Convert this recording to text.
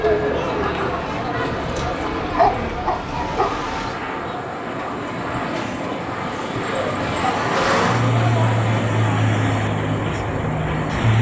(no speech)